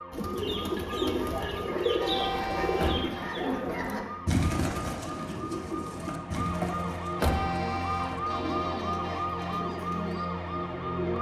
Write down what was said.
(no speech)